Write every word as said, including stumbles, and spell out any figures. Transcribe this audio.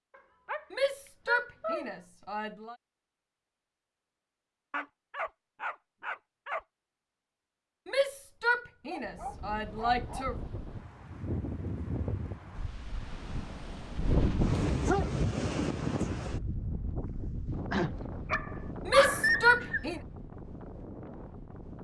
Mister Penis, I'd like... Mister Penis, I'd like to... Mister Penis...